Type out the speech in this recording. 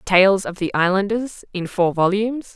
Tales of the Islanders in 4 volumes.